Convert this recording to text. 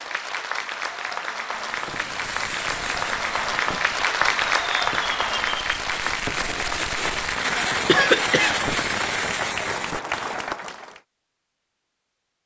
(no speech)